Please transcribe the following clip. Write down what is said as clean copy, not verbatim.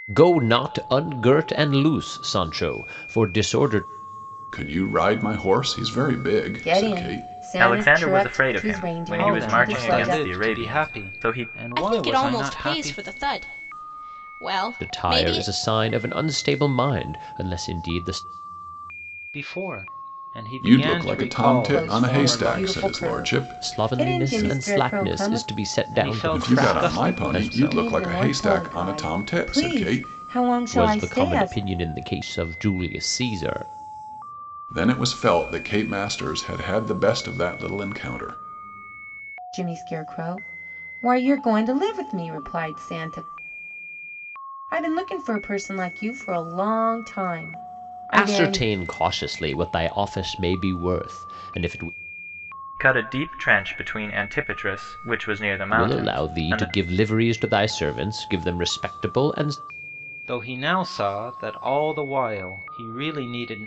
Go not ungirt and loose, Sancho, for disorder. Could you ride my horse? He's very big, said Kate. Alexander was afraid of him when he was marching against the Arabians, so he... I think it almost pays for the thud. Well, the tire is a sign of an unstable mind, unless indeed the... Before, and he began. You'd look like a tomtit on a haystack, said his lordship. Slovenliness and slackness is to be set down. If you got on my pony, you'd look like a haystack on a tomtit, said Kate. How long shall I stay? Was the common opinion in the case of Julius Caesar. Then it was felt that Kate Masters had had the best of that little encounter. Jimmy Scarecrow. Why, you're going to live with me, replied Santa. I've been looking for a person like you for a long time. Ascertain cautiously what thy office may be worth, and if it cut a deep trench between Antipatris, which was near the mountains, will allow thee to give liveries to thy servants, give them respectable and... Though he now saw that all the while he really needed